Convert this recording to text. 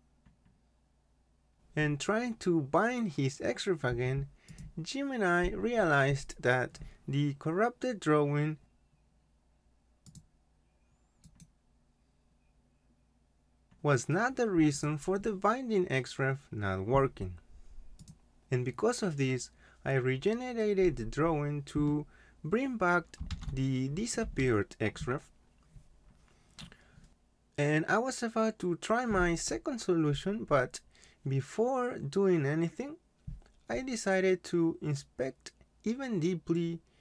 And trying to bind his X-Riff again, Gemini realized that the corrupted drawing was not the reason for the binding X-Riff not working. And because of this, I regenerated the drawing to bring back the disappeared X-Riff. And I was about to try my second solution, but before doing anything, I decided to inspect even deeply